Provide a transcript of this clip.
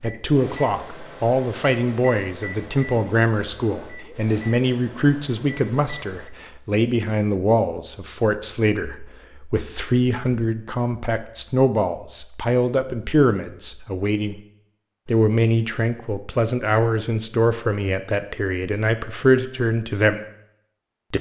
At 2 o'clock, all the fighting boys of the Temple Grammar School, and as many recruits as we could muster, lay behind the walls of Fort Slatter, with 300 compact snowballs piled up in pyramids, awaiting. There were many tranquil, pleasant hours in store for me at that period, and I preferred to turn to them.